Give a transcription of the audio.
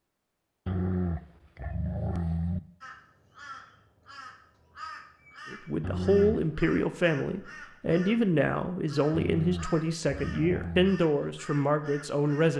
with the whole imperial family, and even now is only in his 22nd year, indoors from Margaret's own residence.